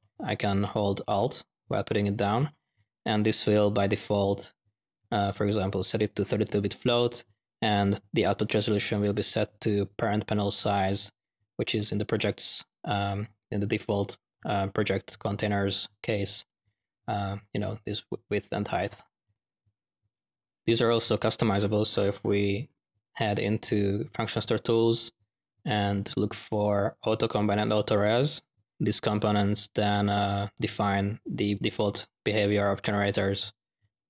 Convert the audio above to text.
I can hold Alt while putting it down, and this will by default, for example, set it to 32-bit float, and the output resolution will be set to parent panel size, which is in the project's in the default project containers case, this width and height. These are also customizable, so if we head into Function Store Tools and look for Auto Combine and Auto Res, these components then define the default behavior of generators